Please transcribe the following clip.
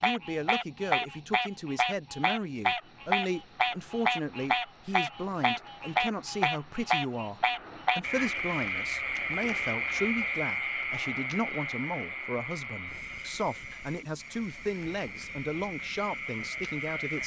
You would be a lucky girl if he took into his head to marry you. Only, unfortunately, he is blind and cannot see how pretty you are. And for this blindness, Maya felt truly glad, as she did not want a mole for a husband. Soft, and it has 2 thin legs and a long sharp thing sticking out of its